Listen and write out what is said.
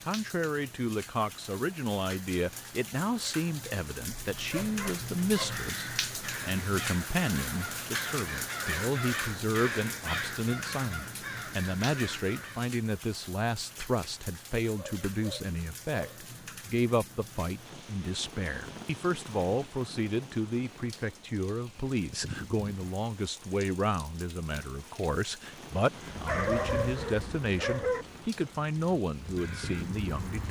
Contrary to Lecoq's original idea, it now seemed evident that she was the mistress and her companion the servant. Still, he preserved an obstinate silence, and the magistrate, finding that this last thrust had failed to produce any effect, gave up the fight in despair. He first of all proceeded to the Prefecture of Police, going the longest way round as a matter of course, but on reaching his destination, he could find no one who had seen the young detective.